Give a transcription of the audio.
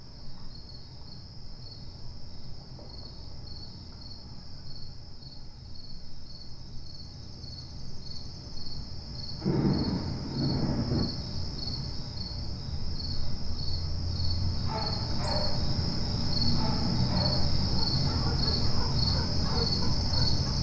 (no speech)